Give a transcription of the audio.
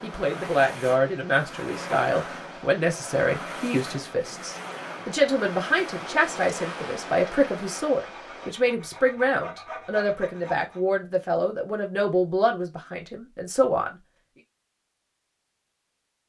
He played the blackguard in a masterly style. When necessary, he used his fists. The gentleman behind him chastised him for this by a prick of his sword, which made him spring round. Another prick in the back warned the fellow that one of noble blood was behind him, and so on.